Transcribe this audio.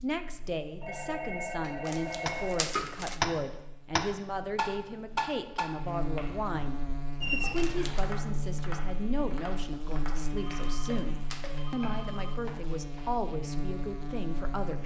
Next day the second son went into the forest to cut wood, and his mother gave him a cake and a bottle of wine. But Squinty's brothers and sisters had no notion of going to sleep so soon. In my mind that my birthday was always to be a good thing for other